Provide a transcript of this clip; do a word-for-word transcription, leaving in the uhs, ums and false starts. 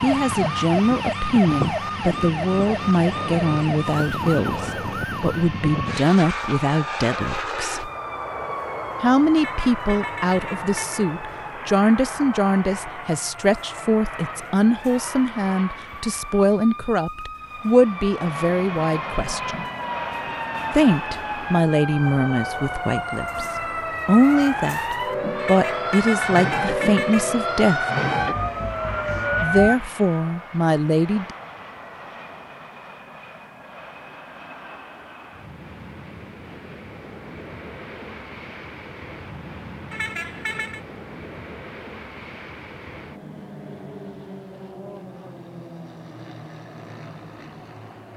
He has a general opinion that the world might get on without hills, but would be done up without deadlocks. How many people out of the suit Jarndyce and Jarndyce has stretched forth its unwholesome hand to spoil and corrupt would be a very wide question. Faint, my lady murmurs with white lips. Only that, but it is like the faintness of death. Therefore, my lady